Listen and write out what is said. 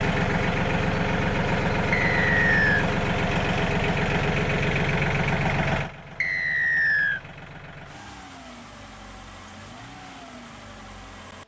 (no speech)